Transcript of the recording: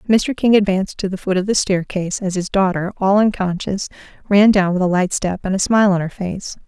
Mr. King advanced to the foot of the staircase as his daughter, all unconscious, ran down with a light step and a smile on her face.